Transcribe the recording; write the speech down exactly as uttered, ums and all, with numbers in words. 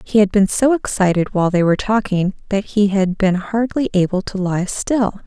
He had been so excited while they were talking that he had been hardly able to lie still.